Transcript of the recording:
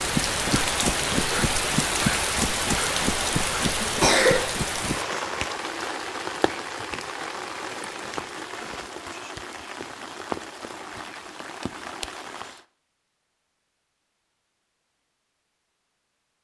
(no speech)